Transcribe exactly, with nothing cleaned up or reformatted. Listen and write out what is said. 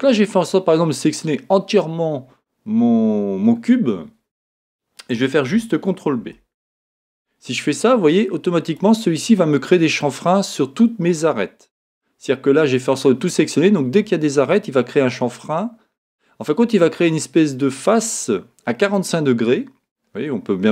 Là, j'ai fait en sorte, par exemple, de sélectionner entièrement mon, mon cube. Et je vais faire juste contrôle B. Si je fais ça, vous voyez, automatiquement, celui-ci va me créer des chanfreins sur toutes mes arêtes. C'est-à-dire que là, j'ai fait en sorte de tout sélectionner. Donc, dès qu'il y a des arêtes, il va créer un chanfrein. En fin de compte, il va créer une espèce de face à quarante-cinq degrés. Vous voyez, on peut bien